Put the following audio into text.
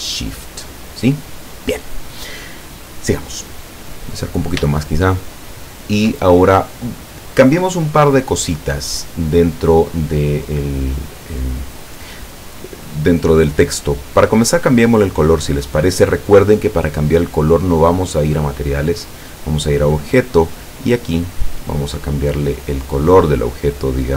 Shift, ¿sí? Bien, sigamos. Me acerco un poquito más quizá. Y ahora cambiemos un par de cositas dentro del texto. Para comenzar, cambiemos el color, si les parece. Recuerden que para cambiar el color no vamos a ir a materiales, vamos a ir a objeto, y aquí vamos a cambiarle el color del objeto, digamos.